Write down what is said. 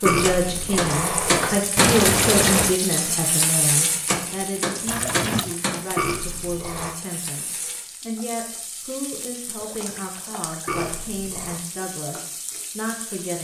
for Judge King. I feel so indignant as a man that it is easy to write to forlorn repentance. And yet, who is helping our cause but Paine and Douglas, not forgetting